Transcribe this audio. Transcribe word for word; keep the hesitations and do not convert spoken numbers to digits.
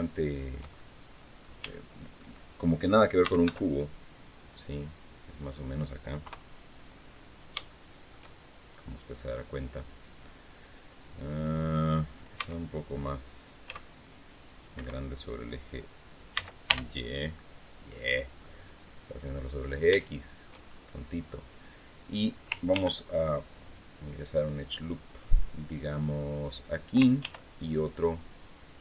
eh, como que nada que ver con un cubo, ¿sí? Más o menos acá, como usted se dará cuenta. Uh, está un poco más grande sobre el eje Y. Yeah. Haciéndolo sobre el eje X, tontito. Y vamos a ingresar un edge loop, digamos aquí, y otro